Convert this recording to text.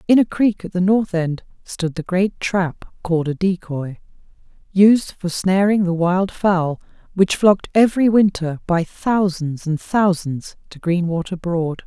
In a creek at the north end stood the great trap called a decoy, used for snaring the wild fowl which flocked every winter by thousands and thousands to Greenwater Broad.